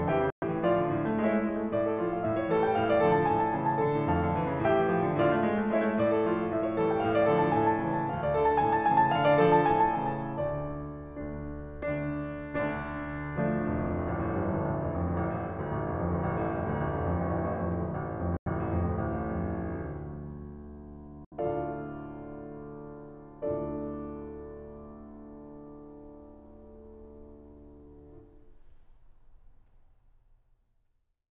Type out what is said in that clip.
(no speech)